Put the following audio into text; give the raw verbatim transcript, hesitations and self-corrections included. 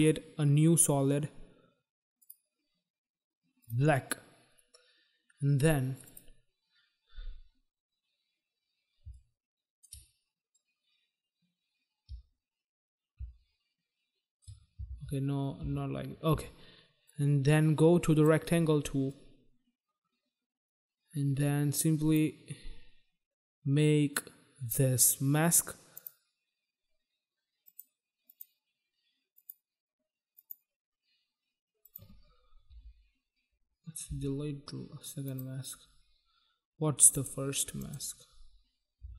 create a new solid black, and then okay no not like okay and then go to the rectangle tool and then simply make this mask let's delete the second mask. What's the first mask?